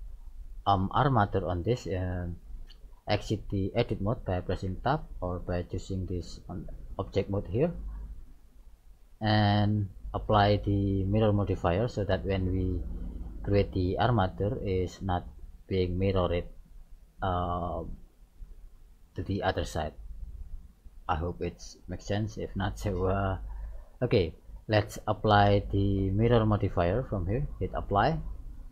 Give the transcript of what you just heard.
armature on this, exit the edit mode by pressing tab or by choosing this on object mode here, and apply the mirror modifier so that when we create the armature is not being mirrored to the other side. I hope it makes sense. If not, so okay, let's apply the mirror modifier from here. Hit apply,